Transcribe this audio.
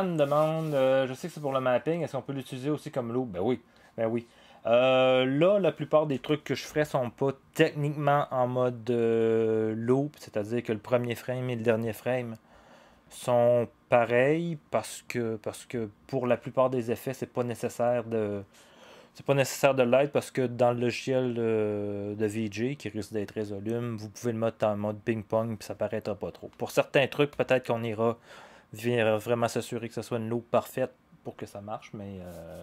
me demande, je sais que c'est pour le mapping, est-ce qu'on peut l'utiliser aussi comme loop? Ben oui. Là, la plupart des trucs que je ferais sont pas techniquement en mode loop, c'est-à-dire que le premier frame et le dernier frame sont pareils parce que pour la plupart des effets, c'est pas nécessaire de l'être parce que dans le logiciel de VJ qui risque d'être Resolume, vous pouvez le mettre en mode ping-pong puis ça paraîtra pas trop. Pour certains trucs, peut-être qu'on ira vraiment s'assurer que ce soit une loop parfaite pour que ça marche, mais